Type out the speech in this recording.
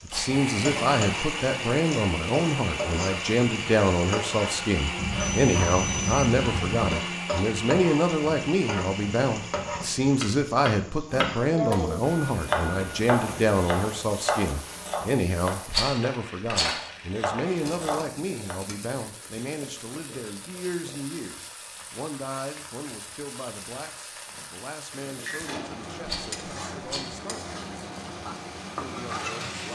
Seems as if I had put that brand on my own heart when I jammed it down on her soft skin. Anyhow, I never forgot it, and there's many another like me, I'll be bound. It seems as if I had put that brand on my own heart when I jammed it down on her soft skin. Anyhow, I never forgot it, and there's many another like me, I'll be bound. They managed to live there years and years. One died, one was killed by the blacks. The last man showed it to the chest, so on the stone.